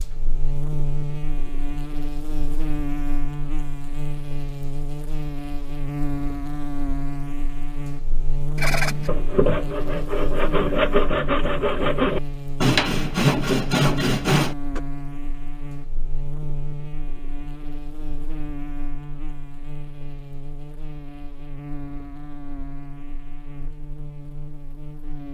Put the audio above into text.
(no speech)